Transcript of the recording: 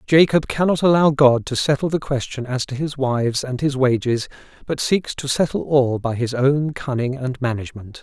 Jacob cannot allow God to settle the question as to his wives and his wages, but seeks to settle all by his own cunning and management.